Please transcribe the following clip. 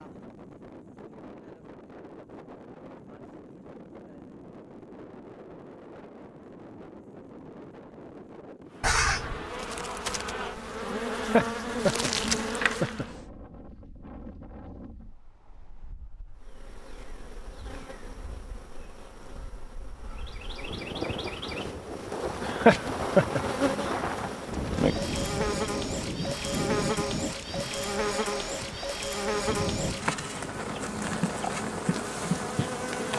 (no speech)